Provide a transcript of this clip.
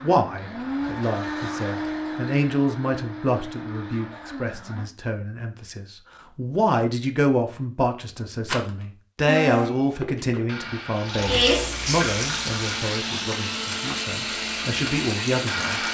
"Why?" at last he said, and angels might have blushed at the rebuke expressed in his tone and emphasis. "Why did you go off from Barchester so suddenly? Today I was all for continuing to be farm bailiff. Tomorrow, when the authorities want me to do so, I should be all the other way.